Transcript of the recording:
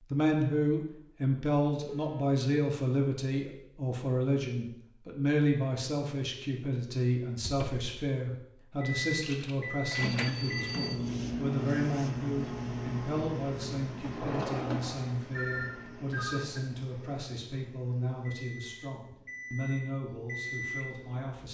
The men who, impelled not by zeal for liberty or for religion, but merely by selfish cupidity and selfish fear, had assisted to oppress him when he was born, were the very men who, impelled by the same cupidity and the same fear, would assist him to oppress his people now that he was strong. Many nobles who filled high offices